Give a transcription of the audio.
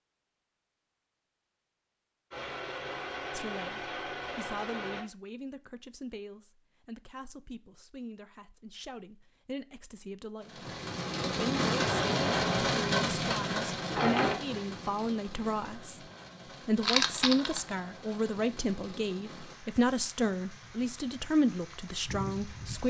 He saw the ladies waving their kerchiefs and veils, and the castle people swinging their hats and shouting in an ecstasy of delight. Many great squires were now aiding the fallen knight to rise, and the white seam of the scar over the right temple gave, if not a stern, at least a determined look to the strong, square